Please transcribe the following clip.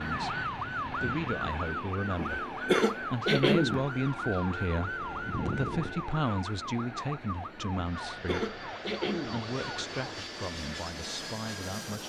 The reader, I hope, will remember, and he may as well be informed here, that the £50 was duly taken to Mount Street, and were extracted from him by the spy without much